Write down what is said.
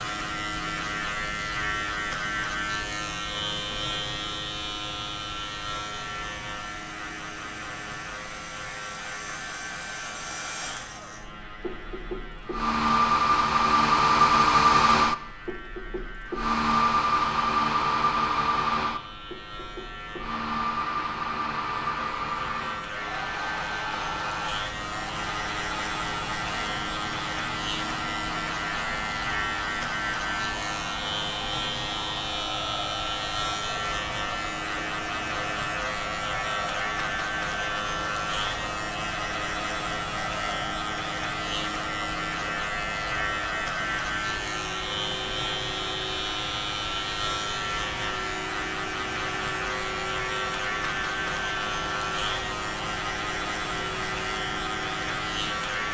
(no speech)